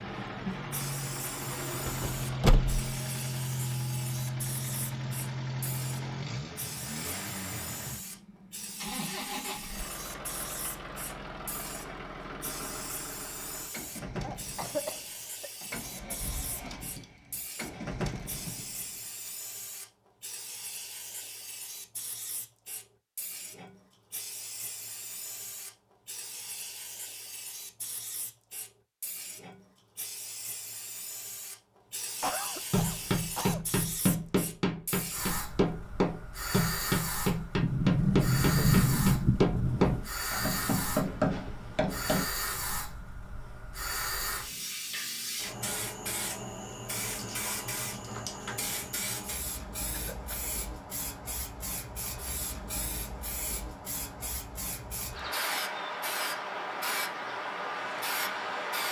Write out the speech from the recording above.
(no speech)